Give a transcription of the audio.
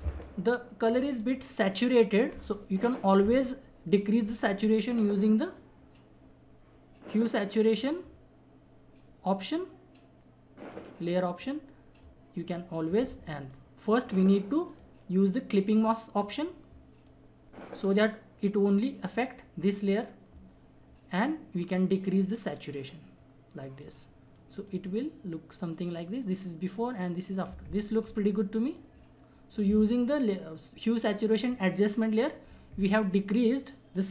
the color is bit saturated, so you can always decrease the saturation using the hue saturation option, layer option. You can always, and first we need to use the clipping mask option so that it only affect this layer, and we can decrease the saturation like this. So it will look something like this. This is before and this is after. This looks pretty good to me. So using the hue saturation adjustment layer, we have decreased